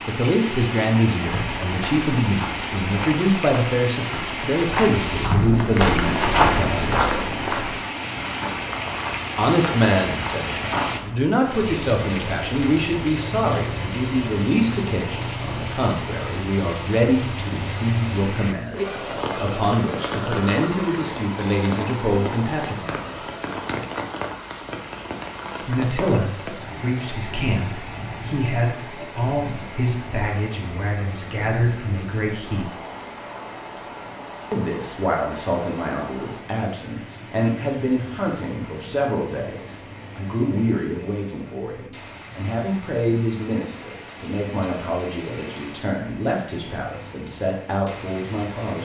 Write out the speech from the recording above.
The Caliph is Grand Vizier and the Chief of the Eunuchs, and was reduced by the fair Safie, very courteously saluted the ladies and courtiers. "Honest man," said the Count, "do not put yourself in a passion. We should be sorry to give you the least occasion. On the contrary, we are ready to receive your commands." Upon which, to put an end to the dispute, the ladies interposed and pacified them. When Attila reached his camp, he had all his baggage and wagons gathered in a great heap. This while the Sultan my uncle was absent, and had been hunting for several days. I grew weary of waiting for him, and having prayed his ministers to make my apology at his return, left his palace and set out towards my father's